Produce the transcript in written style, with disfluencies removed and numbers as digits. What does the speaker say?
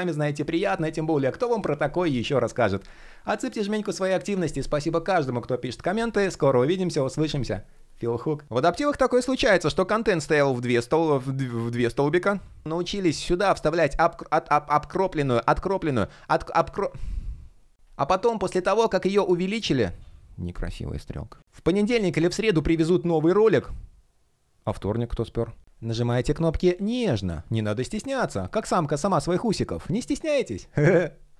знаете, приятно, тем более, кто вам про такое еще расскажет. Отсыпьте жменьку своей активности, спасибо каждому, кто пишет комменты, скоро увидимся, услышимся. Филхук. В адаптивах такое случается, что контент стоял в две столбика. Научились сюда вставлять откропленную. А потом, после того, как ее увеличили... Некрасивая стрелка. В понедельник или в среду привезут новый ролик. А вторник кто спер? Нажимаете кнопки нежно. Не надо стесняться. Как самка сама своих усиков. Не стесняйтесь.